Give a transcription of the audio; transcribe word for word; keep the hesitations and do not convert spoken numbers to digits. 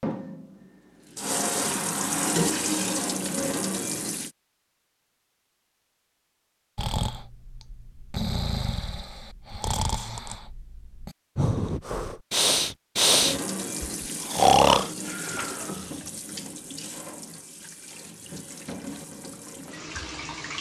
(no speech)